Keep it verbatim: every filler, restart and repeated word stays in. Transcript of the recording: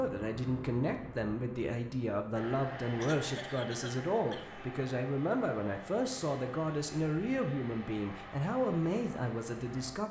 that I didn't connect them with the idea of the loved and worshipped goddesses at all, because I remember when I first saw the goddess in a real human being, and how amazed I was at the discovery